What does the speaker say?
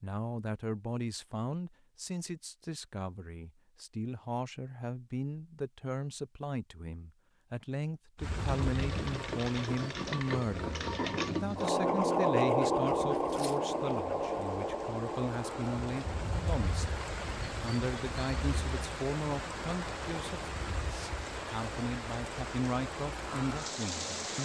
Now that her body is found, since its discovery, still harsher have been the terms applied to him, at length to culminate in calling him a murderer. Without a second's delay, he starts off towards the lodge in which Coracle has been laid domiciled, under the guidance of its former occupant, Joseph Peace, accompanied by Captain Rycroft and Jack Wingate.